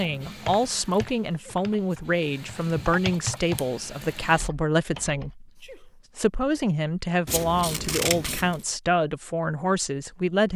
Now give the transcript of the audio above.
all smoking and foaming with rage from the burning stables of the Castle Berlifitzing. Supposing him to have belonged to the old Count's stud of foreign horses, we led